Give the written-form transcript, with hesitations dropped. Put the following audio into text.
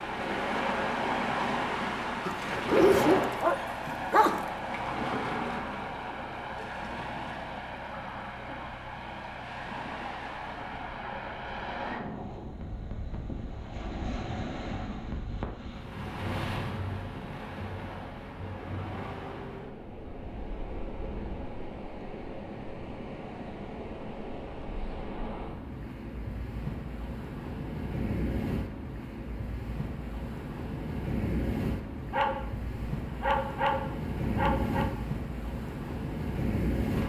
(no speech)